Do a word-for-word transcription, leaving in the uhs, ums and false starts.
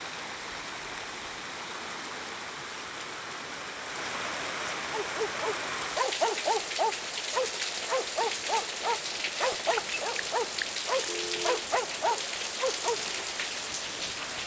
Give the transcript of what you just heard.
(no speech)